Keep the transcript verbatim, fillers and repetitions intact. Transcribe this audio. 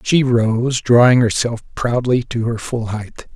She rose, drawing herself proudly to her full height.